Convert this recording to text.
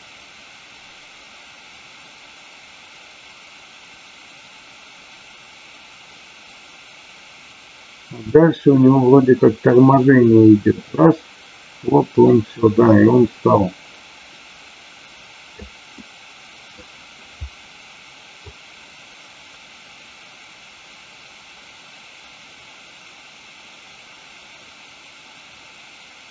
Дальше у него вроде как торможение идет. Раз, вот он все, да, и он встал.